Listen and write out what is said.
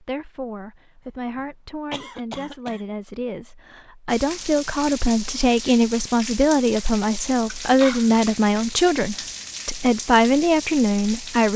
Therefore, with my heart torn and desolated as it is, I don't feel called upon to take any responsibility upon myself other than that of my own children. At 5 in the afternoon I